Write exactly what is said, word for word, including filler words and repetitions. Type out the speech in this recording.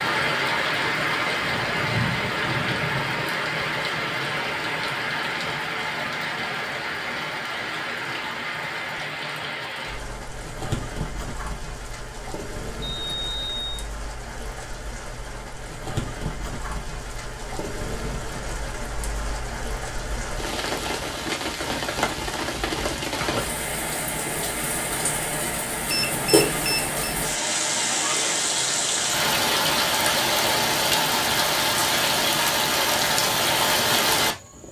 (no speech)